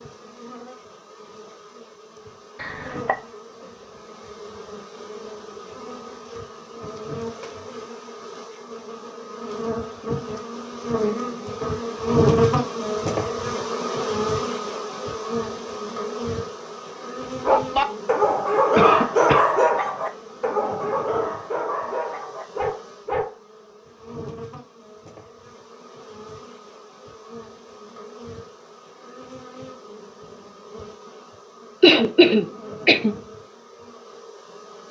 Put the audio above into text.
(no speech)